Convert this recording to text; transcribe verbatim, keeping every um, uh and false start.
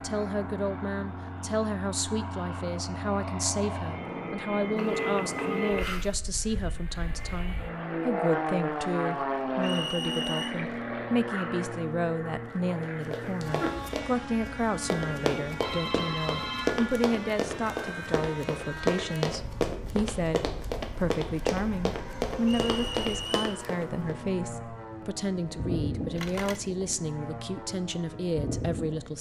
Tell her, good old man, tell her how sweet life is, and how I can save her, and how I will not ask for more than just to see her from time to time." "A good thing, too," murmured Bertie Godolphin, making a beastly row in that nailing little corner, collecting a crowd sooner or later, don't you know, and putting a dead stop to the jolly little flirtations. He said, "Perfectly charming," and never lifted his eyes higher than her face, pretending to read, but in reality listening with acute tension of ear to every little